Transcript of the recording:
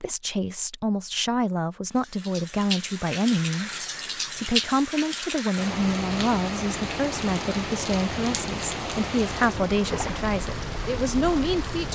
This chaste, almost shy love was not devoid of gallantry by any means. To pay compliments to the woman whom a man loves is the first method of bestowing caresses, and he is half audacious who tries it. It was no mean feat